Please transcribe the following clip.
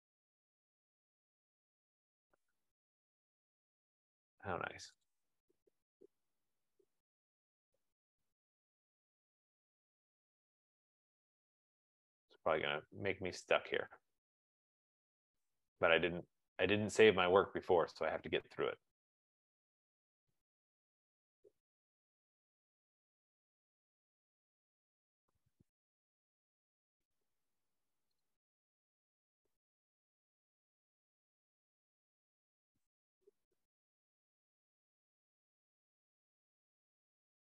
How nice. It's probably gonna make me stuck here. But I didn't save my work before, so I have to get through it.